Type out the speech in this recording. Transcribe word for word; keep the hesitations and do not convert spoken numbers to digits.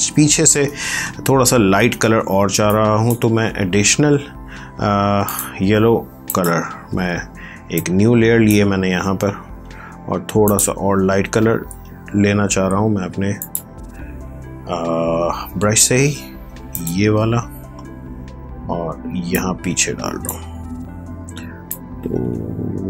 पीछे से थोड़ा सा लाइट कलर और चाह रहा हूँ, तो मैं एडिशनल येलो कलर, मैं एक न्यू लेयर लिए मैंने यहाँ पर और थोड़ा सा और लाइट कलर लेना चाह रहा हूँ मैं अपने ब्रश से ही, ये वाला, और यहाँ पीछे डाल रहा हूँ। तो